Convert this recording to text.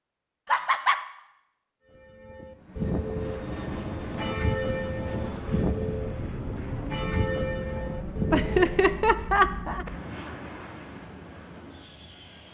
(no speech)